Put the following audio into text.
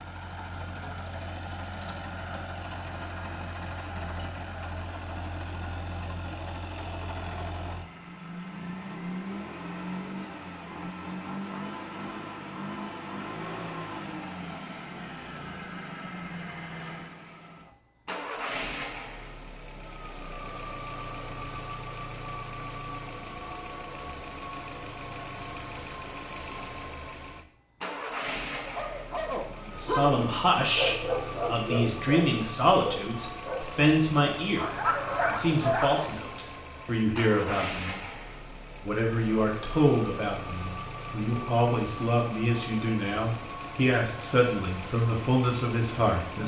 Solemn hush of these dreaming solitudes offends my ear. It seems a false note. For you hear about me, whatever you are told about me, will you always love me as you do now? He asked suddenly from the fullness of his heart,